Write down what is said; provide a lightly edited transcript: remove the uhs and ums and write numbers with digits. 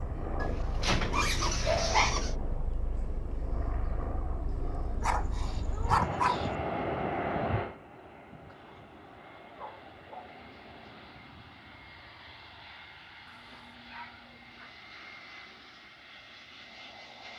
(no speech)